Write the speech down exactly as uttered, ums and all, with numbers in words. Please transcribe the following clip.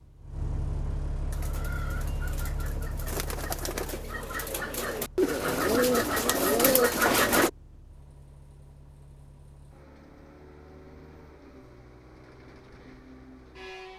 (no speech)